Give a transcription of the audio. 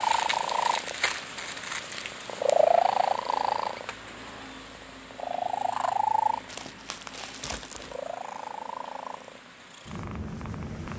(no speech)